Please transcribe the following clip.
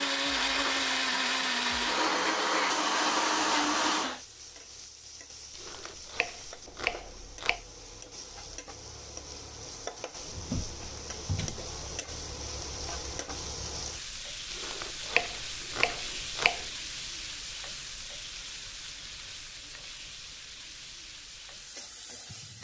(no speech)